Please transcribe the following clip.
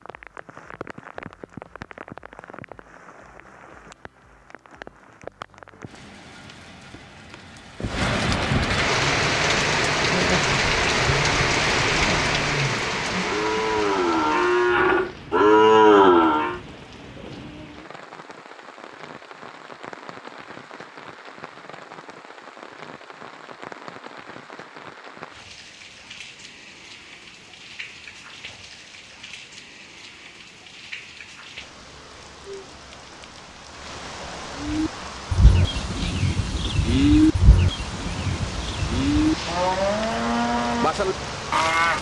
Basal